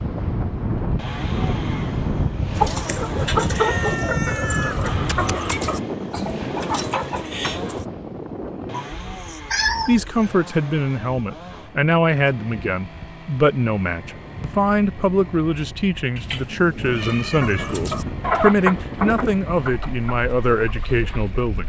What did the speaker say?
These comforts had been in the helmet, and now I had them again, but no match. Confined public religious teachings to the churches and the Sunday schools, permitting nothing of it in my other educational buildings.